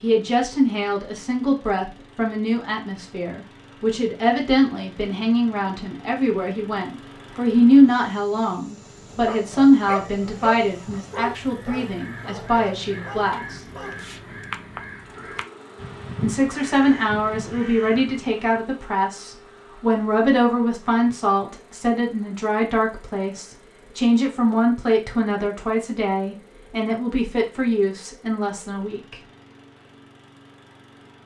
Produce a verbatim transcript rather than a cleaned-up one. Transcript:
He had just inhaled a single breath from a new atmosphere, which had evidently been hanging round him everywhere he went, for he knew not how long, but had somehow been divided from his actual breathing as by a sheet of glass. In six or seven hours it will be ready to take out of the press, when rub it over with fine salt, set it in a dry, dark place, change it from one plate to another twice a day, and it will be fit for use in less than a week.